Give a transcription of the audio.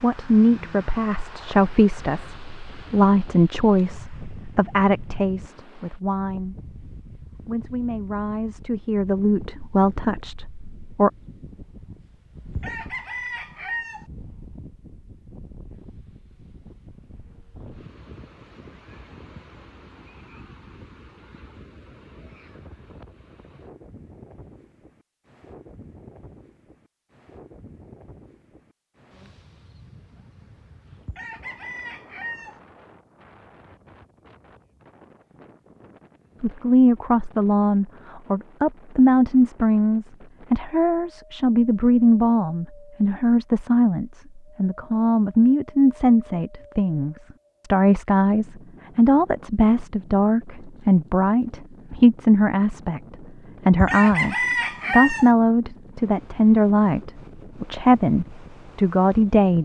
What neat repast shall feast us, light and choice, of Attic taste with wine, whence we may rise to hear the lute well touched, or with glee across the lawn, or up the mountain springs, and hers shall be the breathing balm, and hers the silence, and the calm of mute and sensate things. Starry skies, and all that's best of dark and bright meets in her aspect, and her eye, thus mellowed to that tender light, which heaven to gaudy day